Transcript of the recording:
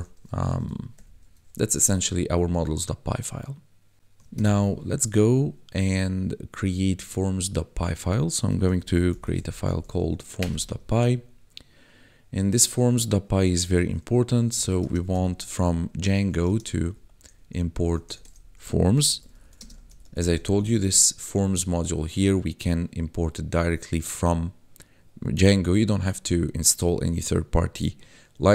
That's essentially our models.py file. Now let's go and create forms.py file. So I'm going to create a file called forms.py. And this forms.py is very important. So we want from Django to import forms. As I told you, this forms module here, we can import it directly from Django. You don't have to install any third-party